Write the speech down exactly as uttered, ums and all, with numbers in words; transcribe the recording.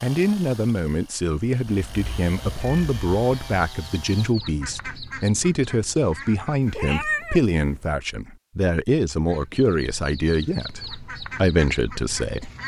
and in another moment Sylvia had lifted him upon the broad back of the gentle beast, and seated herself behind him, pillion fashion. "There is a more curious idea yet," I ventured to say.